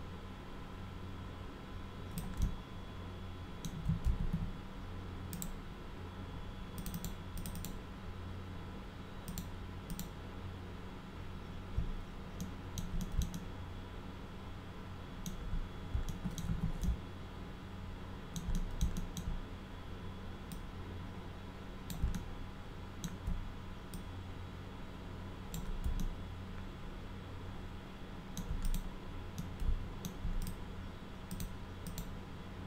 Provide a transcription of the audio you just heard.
(no speech)